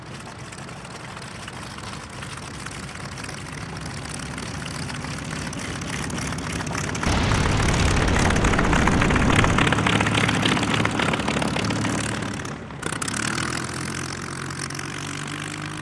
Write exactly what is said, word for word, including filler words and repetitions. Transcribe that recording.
(no speech)